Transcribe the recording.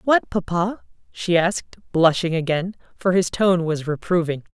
"What, Papa?" she asked, blushing again, for his tone was reproving.